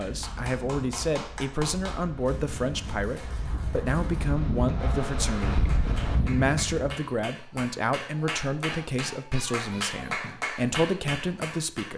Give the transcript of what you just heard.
As I have already said, a prisoner on board the French pirate, but now become one of the fraternity. And Master of the Grab went out and returned with a case of pistols in his hand, and told the captain of the Speaker